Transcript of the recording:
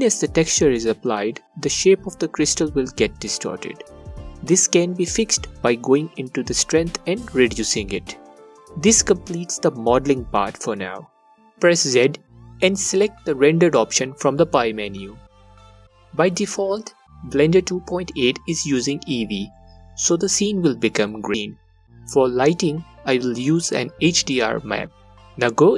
As the texture is applied, the shape of the crystal will get distorted. This can be fixed by going into the strength and reducing it. This completes the modeling part for now. Press Z and select the rendered option from the Pie menu. By default, Blender 2.8 is using Eevee, so the scene will become green. For lighting, I will use an HDR map. Now go